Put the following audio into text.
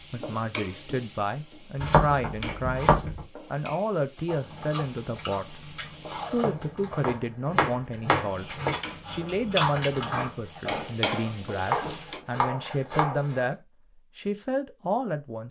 But Marjorie stood by and cried, and all her tears fell into the pot, so that the Kukri did not want any salt. She laid them under the juniper tree in the green grass, and when she had put them there, she felt all at once